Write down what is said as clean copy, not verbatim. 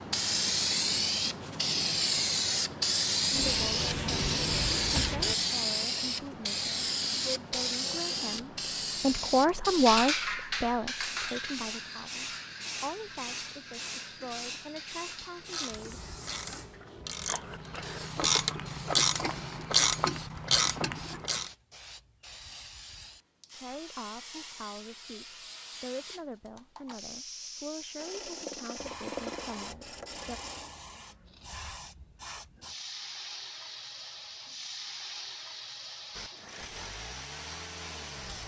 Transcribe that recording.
In the world of testing, synthetic error and bootmaker with delinquent attempts and coarse unwashed ballots taken by the tally, all of that is just destroyed and a trespass is made. Carried off and foul receipts. There is another bill, another, who will surely take account of business somewhere. The